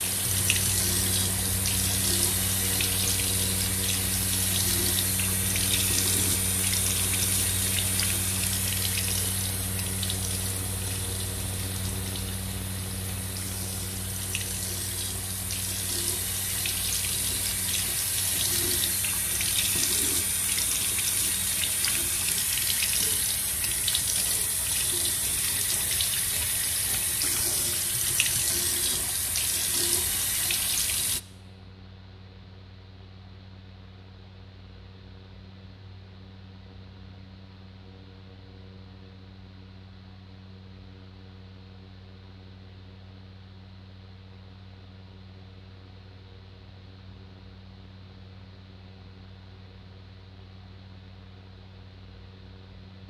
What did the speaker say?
(no speech)